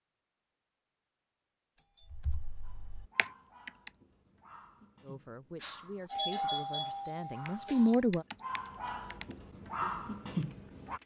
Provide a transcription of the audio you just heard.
Over which we are capable of understanding must be more to us.